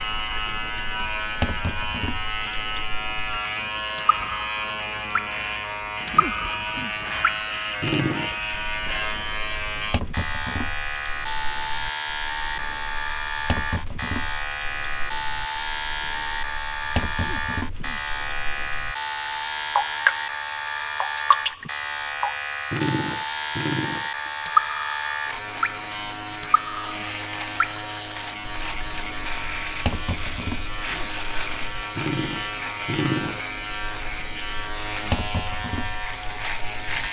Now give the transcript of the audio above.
(no speech)